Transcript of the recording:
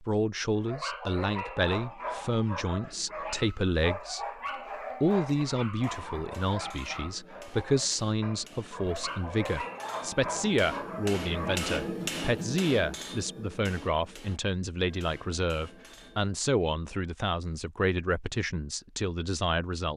broad shoulders, a lank belly, firm joints, taper legs. All these are beautiful in our species because signs of force and vigor. Spezia, roared the inventor. Petzia, lisped the phonograph in tones of ladylike reserve, and so on through the thousands of graded repetitions till the desired result.